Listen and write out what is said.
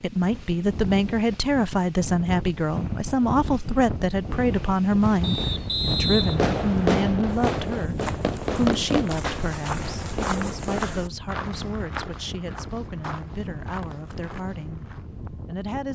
It might be that the banker had terrified this unhappy girl by some awful threat that had preyed upon her mind, and driven her from the man who loved her, whom she loved perhaps, even in spite of those heartless words which she had spoken in the bitter hour of their parting, and had had his